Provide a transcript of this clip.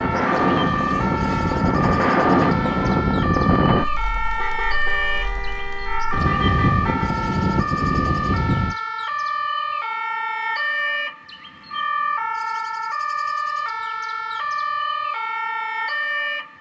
(no speech)